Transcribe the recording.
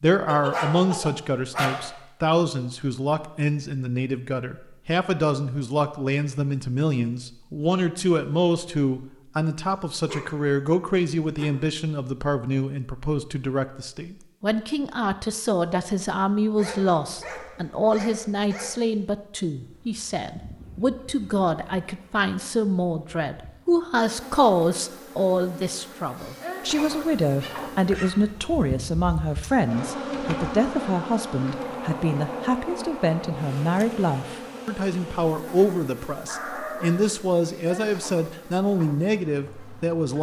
There are, among such gutter snipes, thousands whose luck ends in the native gutter, half a dozen whose luck lands them into millions, 1 or 2 at most who, on the top of such a career, go crazy with the ambition of the parvenu and propose to direct the state. When King Arthur saw that his army was lost, and all his knights slain but 2, he said, "Would to God I could find Sir Mordred, who has caused all this trouble." She was a widow, and it was notorious among her friends that the death of her husband had been the happiest event in her married life. Advertising power over the press, and this was, as I have said, not only negative, that was